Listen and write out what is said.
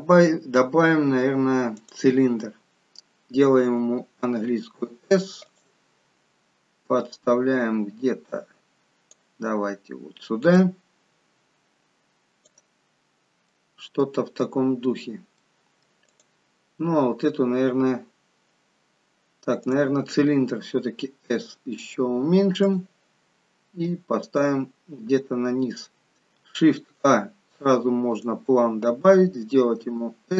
Добавим, наверное, цилиндр. Делаем ему английскую S. Подставляем где-то, давайте вот сюда. Что-то в таком духе. Ну а вот эту, наверное, так, наверное, цилиндр все-таки S еще уменьшим. И поставим где-то на низ. Shift A. Сразу можно план добавить, сделать ему S.